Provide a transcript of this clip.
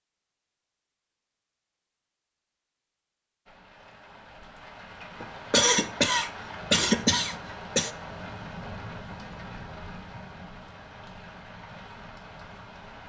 (no speech)